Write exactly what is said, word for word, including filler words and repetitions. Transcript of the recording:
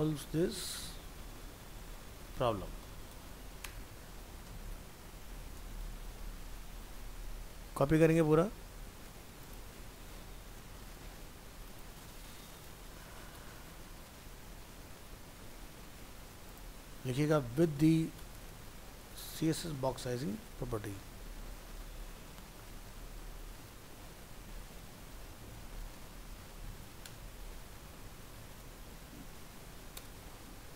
solves this problem. Copy करेंगे पूरा, लिखिएगा with the C S S box sizing property.